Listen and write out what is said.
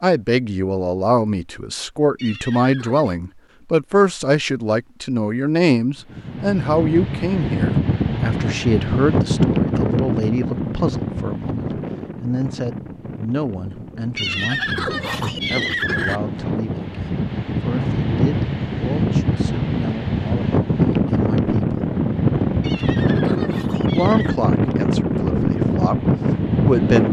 I beg you will allow me to escort you to my dwelling, but first I should like to know your names and how you came here." After she had heard the story, the little lady looked puzzled for a moment, and then said, "No one who enters my kingdom should ever be allowed to leave it again, for if they did, the world should soon know all about me and my people." "Alarm clock," answered Flippity Flop, who had been